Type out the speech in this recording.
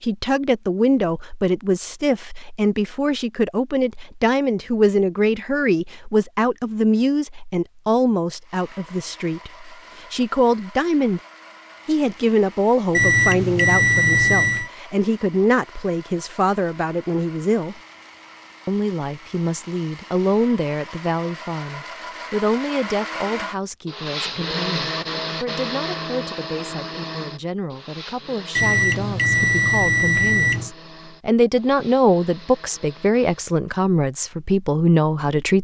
He tugged at the window, but it was stiff, and before she could open it, Diamond, who was in a great hurry, was out of the mews and almost out of the street. She called, "Diamond!" He had given up all hope of finding it out for himself, and he could not plague his father about it when he was ill. Only life he must lead, alone there at the Valley Farm, with only a deaf old housekeeper as a companion. For it did not occur to the Bayside people in general that a couple of shaggy dogs could be called companions, and they did not know that books make very excellent comrades for people who know how to treat